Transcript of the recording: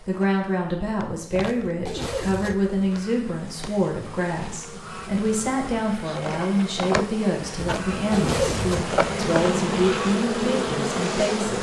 The ground round about was very rich, covered with an exuberant sward of grass, and we sat down for a while in the shade of the oaks to let the animals speak, as well as a few human figures and faces.